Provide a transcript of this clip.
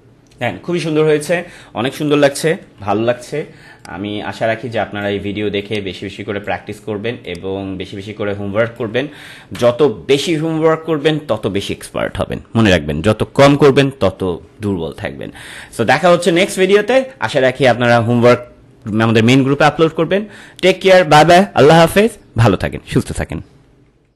দেখেন খুবই সুন্দর হয়েছে, অনেক সুন্দর লাগছে, ভালো লাগছে। আমি আশা রাখি যে আপনারা এই ভিডিও দেখে বেশি বেশি করে প্র্যাকটিস করবেন এবং বেশি বেশি করে হোমওয়ার্ক করবেন। যত বেশি হোমওয়ার্ক করবেন তত বেশি এক্সপার্ট হবেন, মনে রাখবেন যত কম করবেন তত দুর্বল থাকবেন। সো দেখা হচ্ছে নেক্সট ভিডিওতে। আশা রাখি আপনারা হোমওয়ার্ক আমাদের মেইন গ্রুপে আপলোড করবেন। টেক কেয়ার, বাই বাই, আল্লাহ হাফেজ, ভালো থাকেন, সুস্থ থাকেন।